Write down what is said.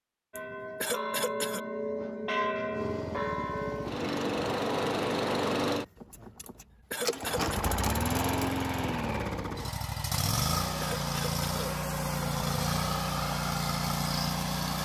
(no speech)